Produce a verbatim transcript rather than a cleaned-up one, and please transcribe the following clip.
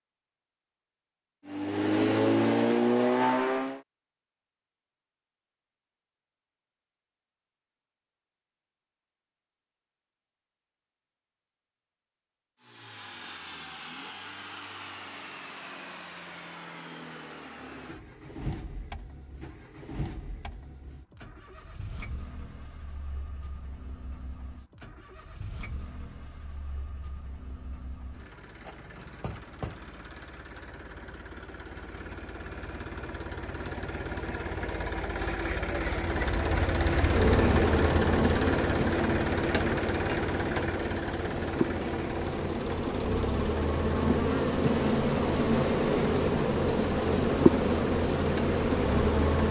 (no speech)